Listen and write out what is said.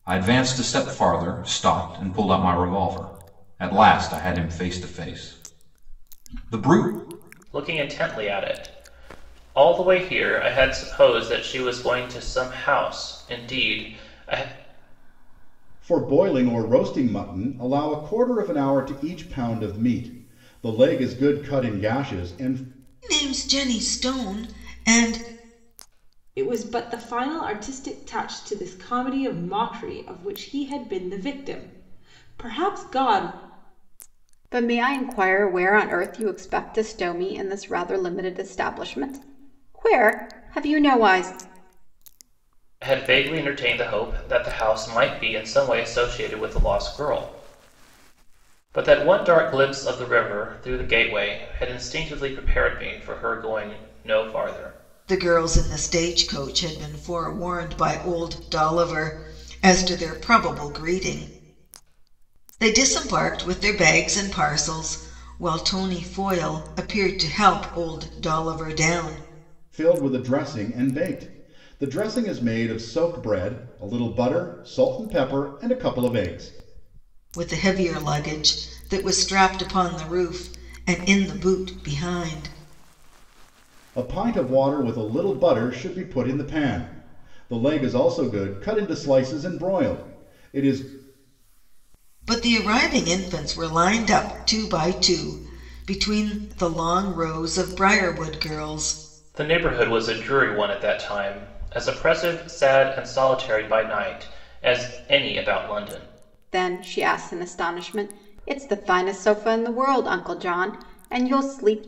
I advanced a step farther, stopped, and pulled out my revolver. At last I had him face to face. The brute! Looking intently at it. All the way here I had supposed that she was going to some house. Indeed, I had... For boiling or roasting mutton, allow 1/4 hour to each pound of meat. The leg is good cut in gashes, and... Name's Jenny Stone, and... It was but the final artistic touch to this comedy of mockery of which he had been the victim. Perhaps God... But may I inquire where on earth you expect to stow me in this rather limited establishment? Where? Have you no eyes? I had vaguely entertained the hope that the house might be in some way associated with the lost girl. But that one dark glimpse of the river through the gateway had instinctively prepared me for her going no farther. The girls in the stagecoach had been forewarned by old Dolliver as to their probable greeting. They disembarked with their bags and parcels, while Tony Foyle appeared to help old Dolliver down. Filled with a dressing and baked. The dressing is made of soaked bread, a little butter, salt and pepper, and a couple of eggs. With the heavier luggage that was strapped upon the roof and in the boot behind. A pint of water with a little butter should be put in the pan. The leg is also good, cut into slices and broiled. It is... But the arriving infants were lined up 2 by 2 between the long rows of Briarwood girls. The neighborhood was a dreary one at that time, as oppressive, sad, and solitary by night as any about London. Then, she asked in astonishment, "It's the finest sofa in the world, Uncle John, and you'll sleep